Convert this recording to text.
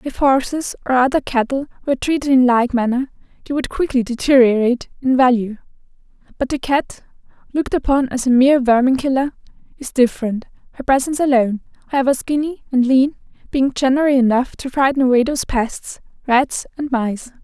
If horses or other cattle were treated in like manner, they would quickly deteriorate in value. But the cat, looked upon as a mere vermin killer, is different, her presence alone, however skinny and lean, being generally enough to frighten away those pests, rats and mice.